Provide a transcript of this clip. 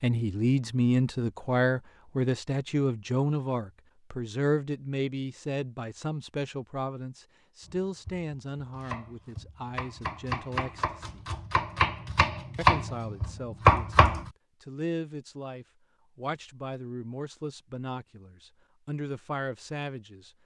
And he leads me into the choir where the statue of Joan of Arc, preserved, it may be said, by some special providence, still stands unharmed with its eyes of gentle ecstasy. Reconciled itself to its lot, to live its life, watched by the remorseless binoculars, under the fire of savages,